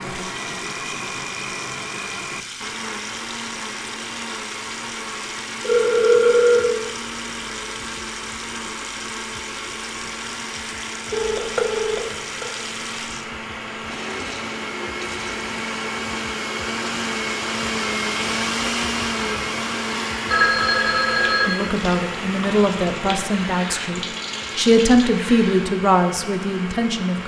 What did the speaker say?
Look about it in the middle of that bustling back street. She attempted feebly to rise with the intention of